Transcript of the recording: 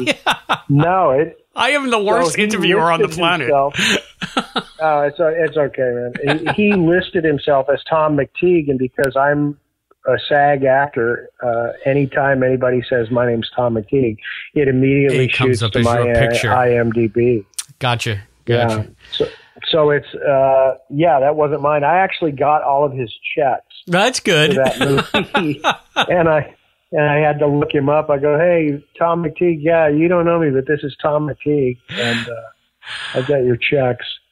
No, I am the worst interviewer on the planet. It's okay, man. He listed himself as Tom McTeague, and because I'm a SAG actor, anytime anybody says my name's Tom McTeague, it immediately shoots to my IMDb. Gotcha. Yeah. So it's that wasn't mine. I actually got all of his checks. That's good. For that movie. and I had to look him up. I go, hey, Tom McTeague. Yeah, you don't know me, but this is Tom McTeague, and I got your checks.